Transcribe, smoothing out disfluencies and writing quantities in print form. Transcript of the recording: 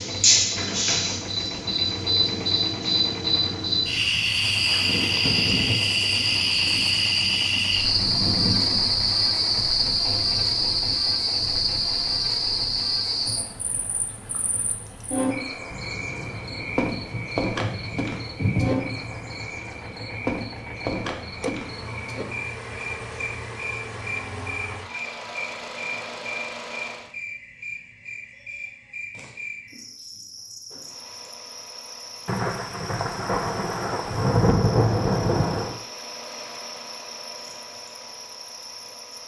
(no speech)